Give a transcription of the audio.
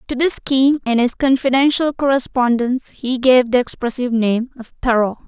To this king and his confidential correspondence, he gave the expressive name of Thorough.